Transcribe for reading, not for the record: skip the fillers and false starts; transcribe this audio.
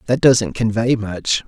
That doesn't convey much.